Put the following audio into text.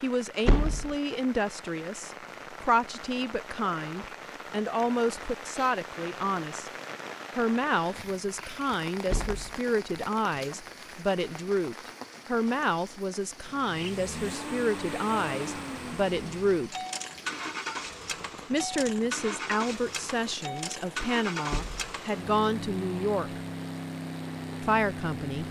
He was aimlessly industrious, crotchety but kind, and almost quixotically honest. Her mouth was as kind as her spirited eyes, but it drooped. Her mouth was as kind as her spirited eyes, but it drooped. Mr. and Mrs. Albert Sessions of Panama had gone to New York. Fire Company